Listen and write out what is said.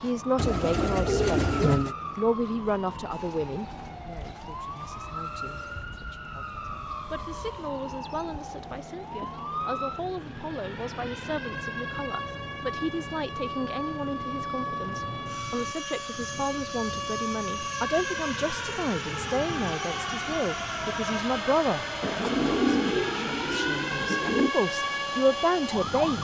He is not a regular spectre, nor will he run after other women. Mary thought she has how to, but she held it. But his signal was as well understood by Cynthia, as the whole of Apollo was by the servants of Nicolaus. But he disliked taking anyone into his confidence. On the subject of his father's want of ready money, I don't think I'm justified in staying there against his will, because he's my brother. And of course, you are bound to obey